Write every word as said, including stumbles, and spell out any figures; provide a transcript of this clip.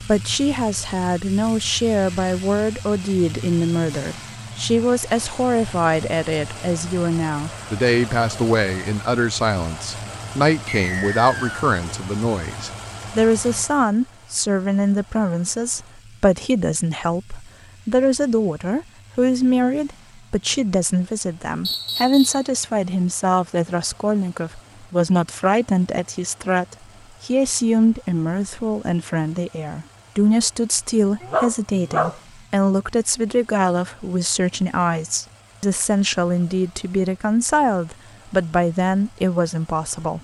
but she has had no share by word or deed in the murder. She was as horrified at it as you are now. The day passed away in utter silence. Night came without recurrence of the noise. There is a son serving in the provinces, but he doesn't help. There is a daughter who is married, but she doesn't visit them. Having satisfied himself that Raskolnikov was not frightened at his threat, he assumed a mirthful and friendly air. Dunya stood still, hesitating, and looked at Svidrigailov with searching eyes. It was essential indeed to be reconciled, but by then it was impossible.